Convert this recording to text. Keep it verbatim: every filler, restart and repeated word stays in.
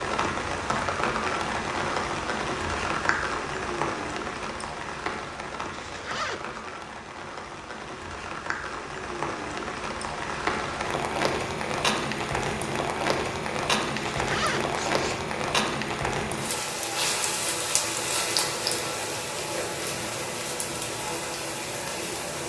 (no speech)